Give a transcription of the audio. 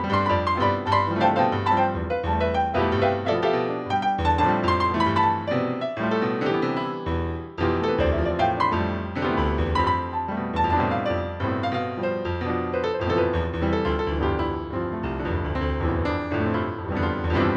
(no speech)